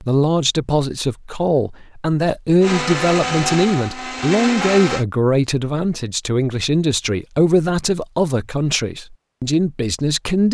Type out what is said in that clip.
The large deposits of coal and their early development in England long gave a great advantage to English industry over that of other countries. In business conditions,